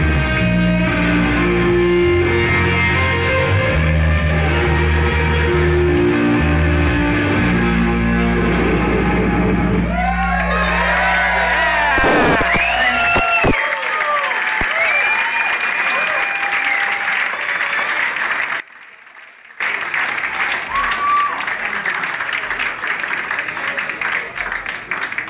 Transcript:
(no speech)